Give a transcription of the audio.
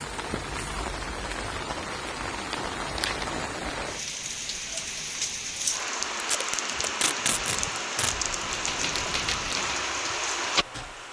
(no speech)